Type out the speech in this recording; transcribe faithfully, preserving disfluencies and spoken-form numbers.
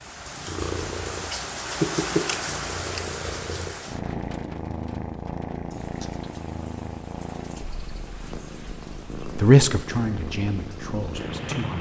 The risk of trying to jam the controls was too high.